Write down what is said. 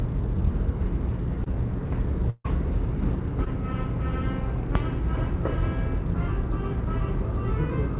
(no speech)